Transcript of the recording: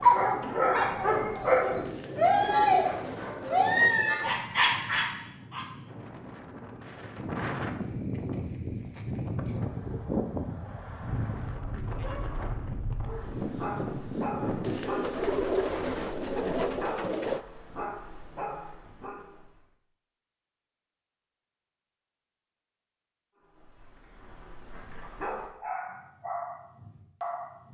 (no speech)